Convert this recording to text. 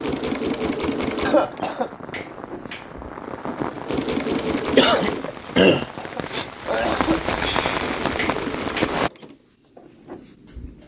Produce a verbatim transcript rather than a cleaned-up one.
(no speech)